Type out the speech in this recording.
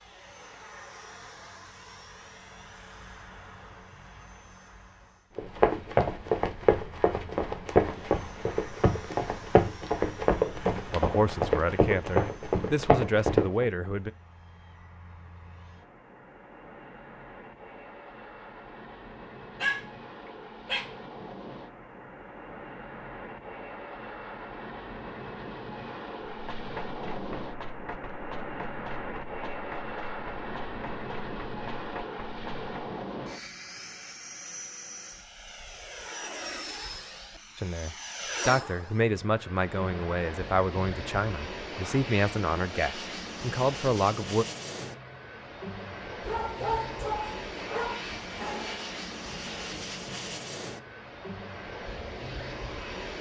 While the horses were at a canter. This was addressed to the waiter who had been... there. Doctor, who made as much of my going away as if I were going to China, received me as an honored guest, and called for a log of wood.